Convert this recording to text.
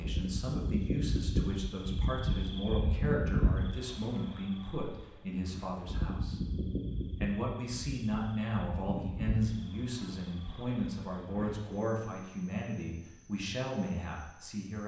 some of the uses to which those parts of his moral character are at this moment being put in his Father's house. And what we see not now of all the ends and uses and employments of our Lord's glorified humanity, we shall mayhap see hereafter.